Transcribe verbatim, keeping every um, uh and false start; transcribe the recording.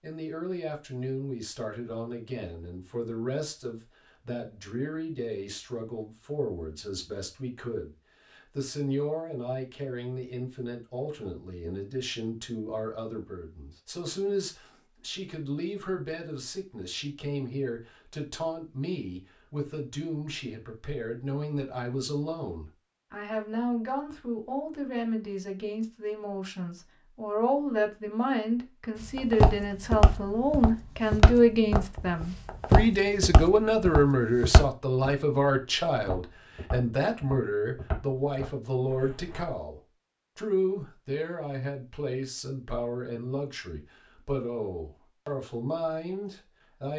In the early afternoon we started on again, and for the rest of that dreary day struggled forwards as best we could, the señor and I carrying the infant alternately in addition to our other burdens. So soon as she could leave her bed of sickness she came here to taunt me with the doom she had prepared, knowing that I was alone. I have now gone through all the remedies against the emotions, or all that the mind, considered in itself alone, can do against them. Three days ago another murderer sought the life of our child, and that murderer the wife of the Lord Tikal. True, there I had place and power and luxury, but oh, powerful mind, I